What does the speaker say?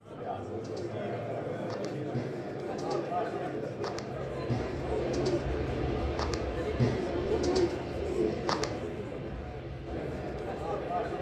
(no speech)